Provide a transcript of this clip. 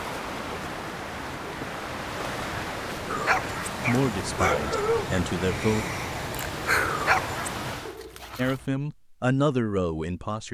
More despised, and to their foe. Seraphim, another row in posture.